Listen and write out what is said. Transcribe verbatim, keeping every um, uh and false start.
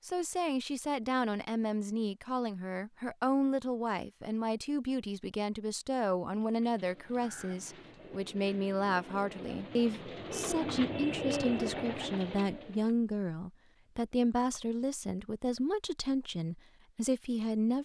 So saying, she sat down on M M's knee, calling her her own little wife, and my two beauties began to bestow on one another caresses, which made me laugh heartily. Gave such an interesting description of that young girl that the ambassador listened with as much attention as if he had never